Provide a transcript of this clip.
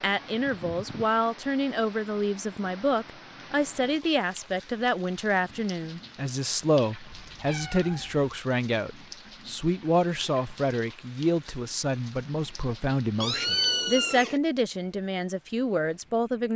At intervals, while turning over the leaves of my book, I studied the aspect of that winter afternoon. As his slow, hesitating strokes rang out, Sweetwater saw Frederick yield to a sudden but most profound emotion. This second edition demands a few words both of